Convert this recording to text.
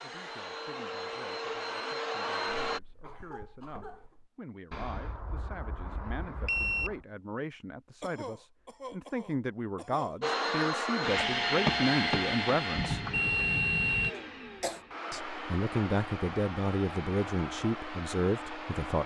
The details given by Joyce of our reception by the natives are curious enough. When we arrived, the savages manifested great admiration at the sight of us, and thinking that we were gods, they received us with great humanity and reverence. And looking back at the dead body of the belligerent chief, observed, with a thought